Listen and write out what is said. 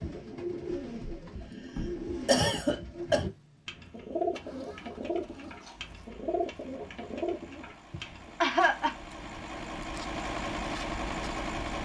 (no speech)